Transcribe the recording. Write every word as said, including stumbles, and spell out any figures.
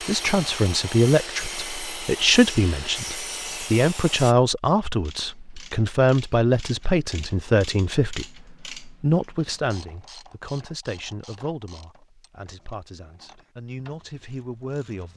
is transference of the electorate. It should be mentioned the Emperor Charles afterwards confirmed by letters patent in thirteen fifty, notwithstanding the contestation of Voldemar and his partisans, and knew not if he were worthy of